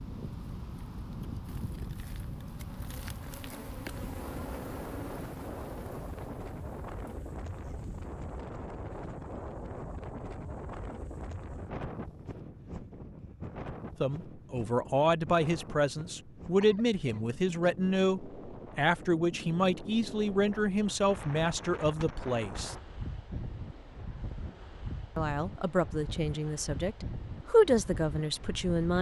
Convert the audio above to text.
Overawed by his presence, would admit him with his retinue, after which he might easily render himself master of the place. Carlyle, abruptly changing the subject, who does the governors put you in mind?